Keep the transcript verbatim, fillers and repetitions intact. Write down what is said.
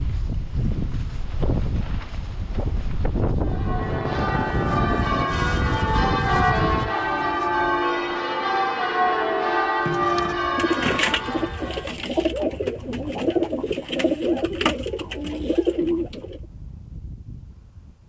(no speech)